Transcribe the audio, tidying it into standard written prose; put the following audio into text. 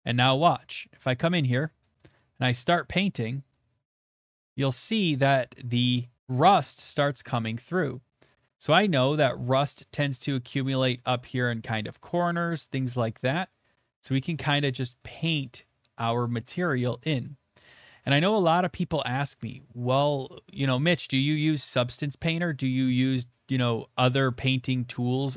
And now watch. If I come in here and I start painting, you'll see that the rust starts coming through. So I know that rust tends to accumulate up here in kind of corners, things like that. So we can kind of just paint our material in. And I know a lot of people ask me, well, Mitch, do you use Substance Painter? Do you use, other painting tools